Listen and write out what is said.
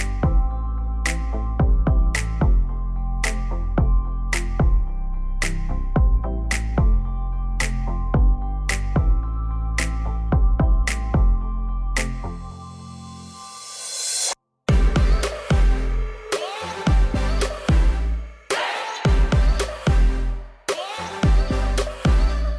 (no speech)